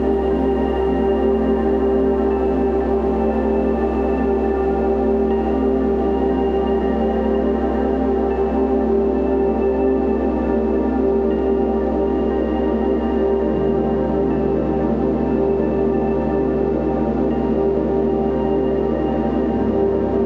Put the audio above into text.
(no speech)